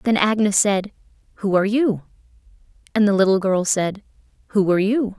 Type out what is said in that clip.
Then Agnes said, "Who are you?" And the little girl said, "Who are you?"